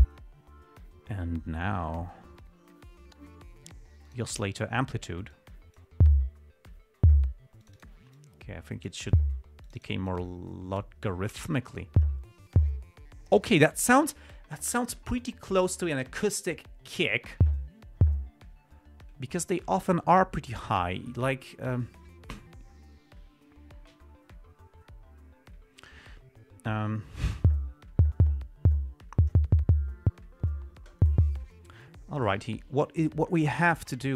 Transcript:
And now the oscillator amplitude. Okay, I think it should decay more logarithmically. Okay, that sounds pretty close to an acoustic kick, because they often are pretty high. Like alrighty, what we have to do